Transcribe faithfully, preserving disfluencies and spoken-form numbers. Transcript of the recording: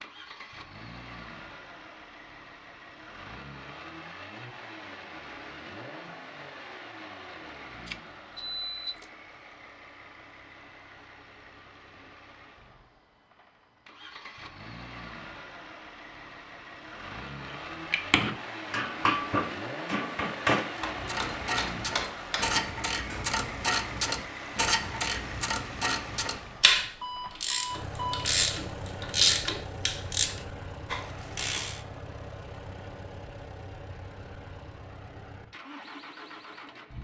(no speech)